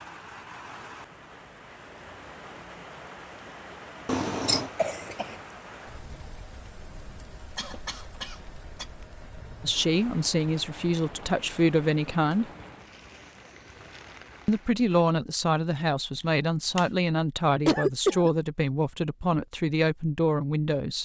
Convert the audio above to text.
She, on seeing his refusal to touch food of any kind. The pretty lawn at the side of the house was made unsightly and untidy by the straw that had been wafted upon it through the open door and windows.